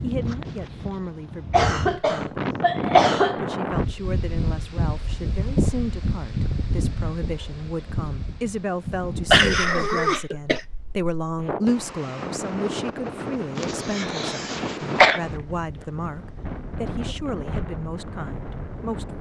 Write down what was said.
He had not yet formally forbidden clothing, but she felt sure that unless Ralph should very soon depart, this prohibition would come. Isabel fell to smoothing her gloves again. They were long, loose gloves on which she could freely expend herself, and rather wide of the mark, that he surely had been most kind, most